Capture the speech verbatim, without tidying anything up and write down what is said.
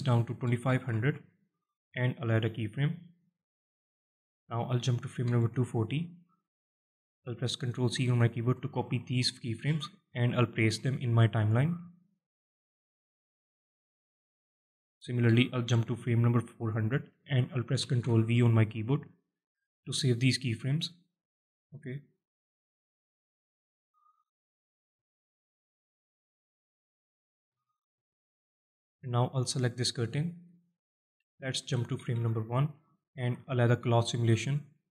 down to twenty-five hundred and I'll add a keyframe. Now I'll jump to frame number two forty. I'll press control C on my keyboard to copy these keyframes and I'll paste them in my timeline. Similarly, I'll jump to frame number four hundred and I'll press control V on my keyboard to save these keyframes. Okay. Now I'll select this curtain. Let's jump to frame number one and I'll add a cloth simulation